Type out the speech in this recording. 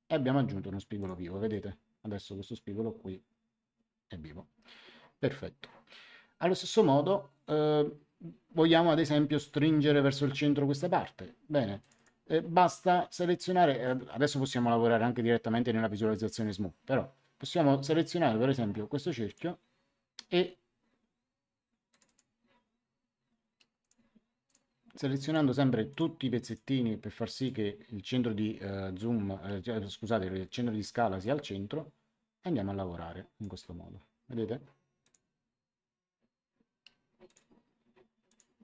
e abbiamo aggiunto uno spigolo vivo, vedete? Adesso questo spigolo qui è vivo. Perfetto. Allo stesso modo vogliamo ad esempio stringere verso il centro questa parte. Bene, basta selezionare, adesso possiamo lavorare anche direttamente nella visualizzazione Smooth, però possiamo selezionare per esempio questo cerchio e selezionando sempre tutti i pezzettini per far sì che il centro di scusate, il centro di scala sia al centro, andiamo a lavorare in questo modo, vedete?